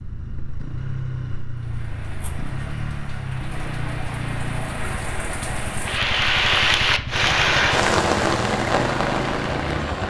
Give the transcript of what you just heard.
(no speech)